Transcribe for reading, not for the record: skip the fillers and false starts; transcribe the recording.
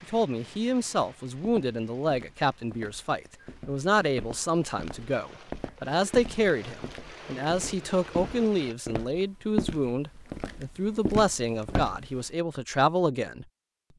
He told me he himself was wounded in the leg at Captain Beer's fight, and was not able some time to go. But as they carried him, and as he took oaken leaves and laid to his wound, and through the blessing of God he was able to travel again,